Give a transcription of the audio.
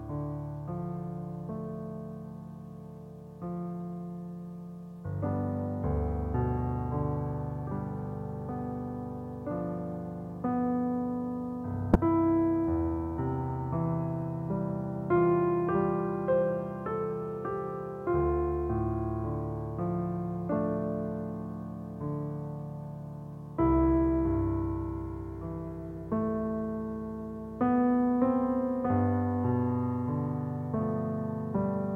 (no speech)